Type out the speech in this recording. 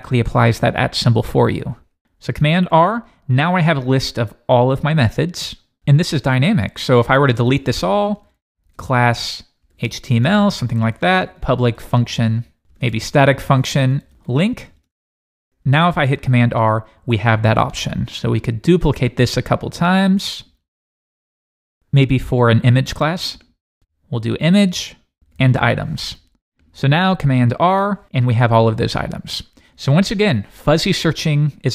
applies that @ symbol for you. So Command R, now I have a list of all of my methods, and this is dynamic. So if I were to delete this all, class HTML, something like that, public function, maybe static function, link. Now if I hit Command R, we have that option. So we could duplicate this a couple times, maybe for an image class. We'll do image and items. So now Command R, and we have all of those items. So once again, fuzzy searching is